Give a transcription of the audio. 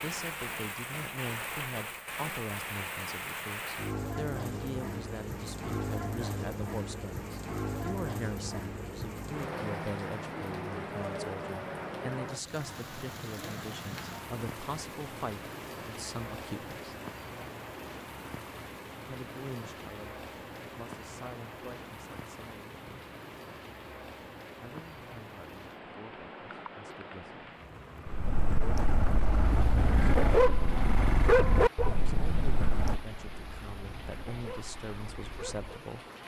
They said that they did not know who had authorized movements of the troops. Their idea was that a dispute had arisen at the horse guards. They were Harry Sanders, a great deal better educated than the common soldier, and they discussed the particular conditions of the possible fight with some acuteness. But a gloomy child lost a silent brightness like summer evening. I really kind-hearted, full of purpose, and stood listening. It was only when I ventured to comment that any disturbance was perceptible